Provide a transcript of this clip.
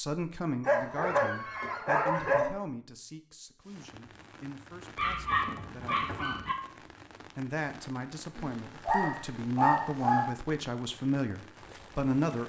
sudden coming of the guardsmen had been to compel me to seek seclusion in the first pasture that I could find, and that, to my disappointment, proved to be not the one with which I was familiar, but another